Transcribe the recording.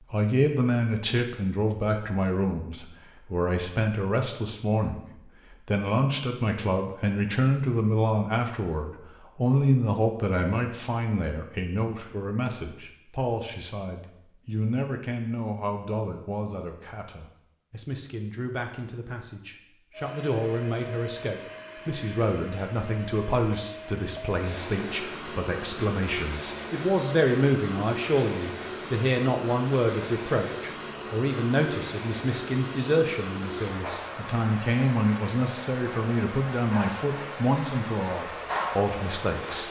I gave the man a tip and drove back to my rooms, where I spent a restless morning, then lunched at my club and returned to the Milan afterward, only in the hope that I might find there a note or a message. Paul," she sighed, "you never can know how dull it was at Okata." Miss Miskin drew back into the passage, shut the door and made her escape. Mrs. Rowland had nothing to oppose to this plain speech but exclamations. It was very moving, I assure you, to hear not one word of reproach, or even notice of Miss Miskin's desertion in this illness. The time came when it was necessary for me to put down my foot once and for all. Odd mistakes